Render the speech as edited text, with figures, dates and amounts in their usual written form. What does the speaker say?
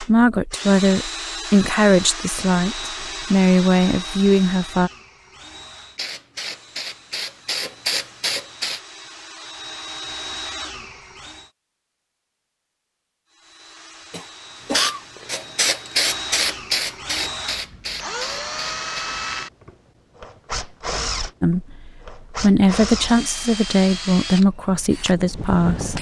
Margaret rather encouraged this light, merry way of viewing her father. Whenever the chances of the day brought them across each other's paths.